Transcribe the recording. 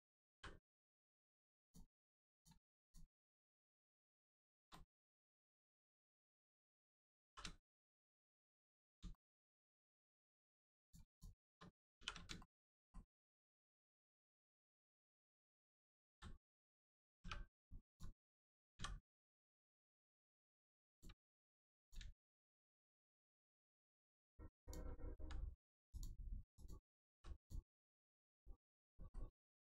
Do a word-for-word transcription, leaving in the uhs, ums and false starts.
(no speech)